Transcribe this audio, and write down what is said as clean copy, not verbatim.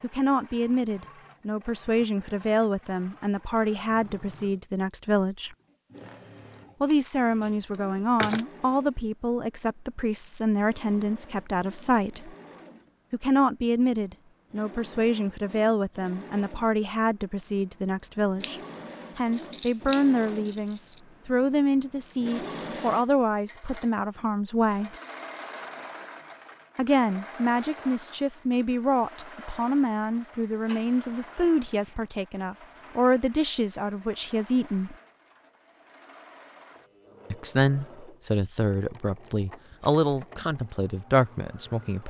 who cannot be admitted. No persuasion could avail with them, and the party had to proceed to the next village. While these ceremonies were going on, all the people except the priests and their attendants kept out of sight. Who cannot be admitted. No persuasion could avail with them, and the party had to proceed to the next village. Hence they burn their leavings, throw them into the sea, or otherwise put them out of harm's way. Again, magic mischief may be wrought upon a man through the remains of the food he has partaken of, or the dishes out of which he has eaten. "Next then," said a third abruptly, a little contemplative dark man smoking a